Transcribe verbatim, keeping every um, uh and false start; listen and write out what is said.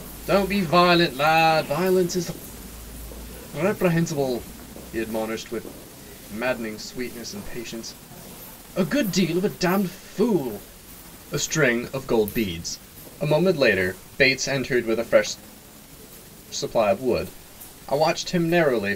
Don't be violent, lad. Violence is reprehensible, he admonished with maddening sweetness and patience. A good deal of a damned fool. A string of gold beads. A moment later, Bates entered with a fresh supply of wood. I watched him narrowly